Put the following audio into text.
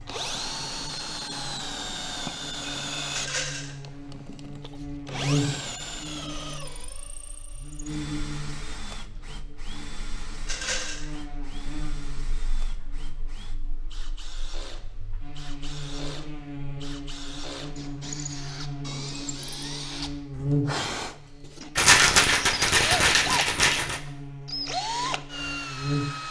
(no speech)